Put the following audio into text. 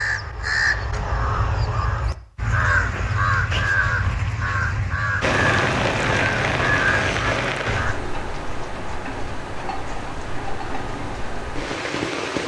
(no speech)